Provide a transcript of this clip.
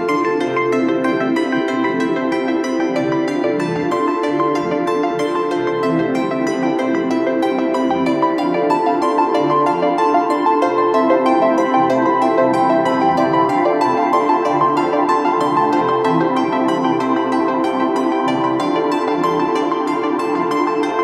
(no speech)